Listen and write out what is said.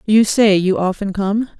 You say you often come?